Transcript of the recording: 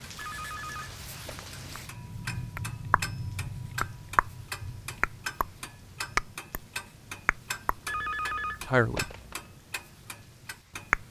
Entirely.